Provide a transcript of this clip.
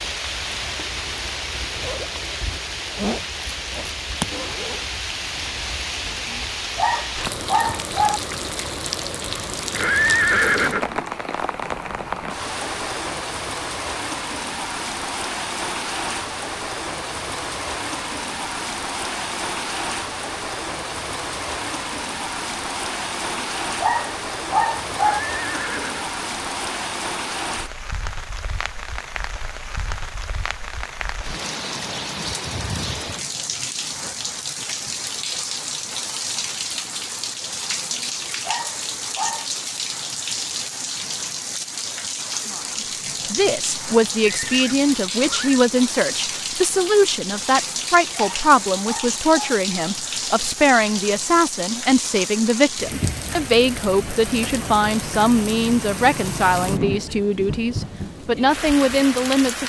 This was the expedient of which he was in search, the solution of that frightful problem which was torturing him, of sparing the assassin and saving the victim. A vague hope that he should find some means of reconciling these two duties, but nothing within the limits of